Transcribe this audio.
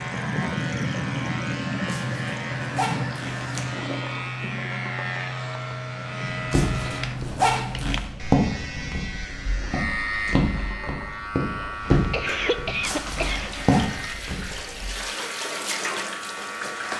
(no speech)